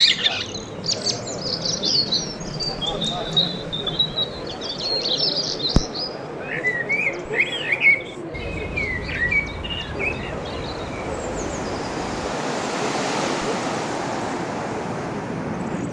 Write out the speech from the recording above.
(no speech)